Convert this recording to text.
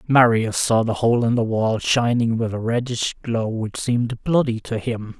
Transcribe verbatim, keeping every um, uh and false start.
Marius saw the hole in the wall shining with a reddish glow which seemed bloody to him.